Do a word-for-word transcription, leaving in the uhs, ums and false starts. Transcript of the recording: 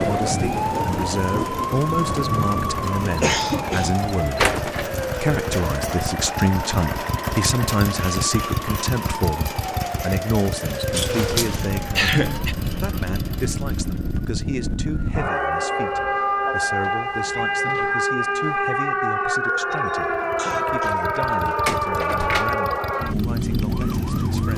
modesty and reserve, almost as marked in the men as in the women. Characterise this extreme type. He sometimes has a secret contempt for them and ignores them as completely as they can. That man dislikes them because he is too heavy on his feet. The cerebral dislikes them because he is too heavy at the opposite extremity, keeping the diary keeping the around, writing long letters to his friends.